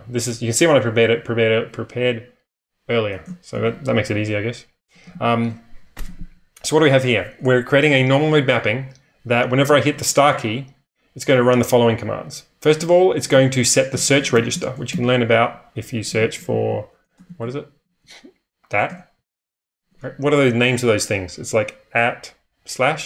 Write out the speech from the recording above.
This is, you can see when I prepared earlier. So that makes it easy, I guess. So what do we have here? We're creating a normal mode mapping that whenever I hit the star key, it's going to run the following commands. First of all, it's going to set the search register, which you can learn about if you search for, what is it? That? What are the names of those things? It's like @